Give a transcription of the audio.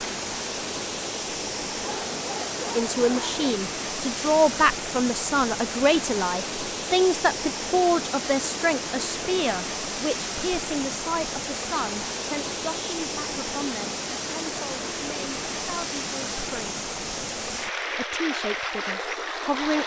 into a machine to draw back from the sun a greater light, things that could forge of their strength a spear, which, piercing the side of the sun, sent gushing back upon them a tenfold, nay, 1,000-fold strength. A T-shaped figure, hovering